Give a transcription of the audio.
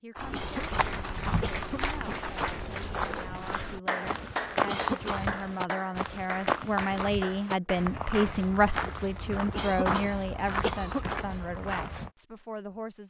Here comes as she joined her mother on the terrace, where my lady had been pacing restlessly to and fro nearly ever since her son rode away. Just before the horses